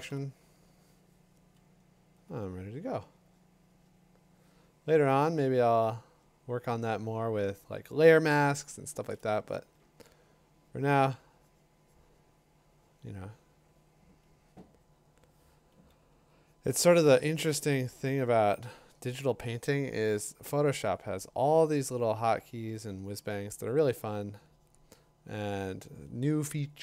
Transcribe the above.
I'm ready to go. Later on, maybe I'll work on that more with like layer masks and stuff like that. But for now, you know, it's sort of the interesting thing about digital painting is Photoshop has all these little hotkeys and whiz bangs that are really fun and new features.